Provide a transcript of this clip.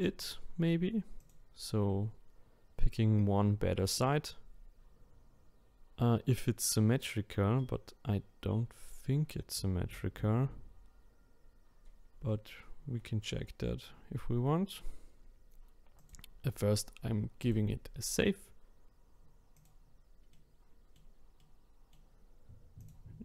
it maybe. So picking one better side. If it's symmetrical, but I don't think it's symmetrical. But we can check that if we want. At first I'm giving it a save.